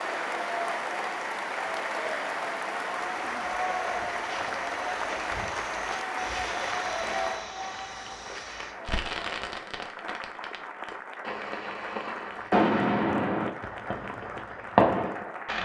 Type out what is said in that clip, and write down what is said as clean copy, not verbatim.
(no speech)